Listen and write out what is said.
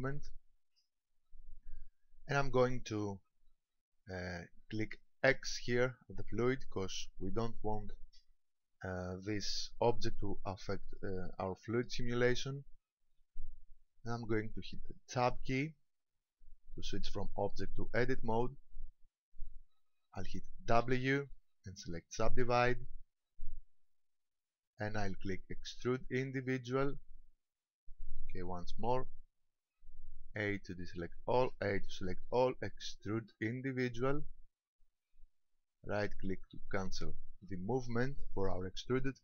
and I'm going to click X here at the fluid because we don't want this object to affect our fluid simulation. And I'm going to hit the Tab key to switch from object to edit mode. I'll hit W and select Subdivide, and I'll click Extrude Individual. Okay, once more, A to deselect all, A to select all, Extrude Individual. Right click to cancel the movement for our extruded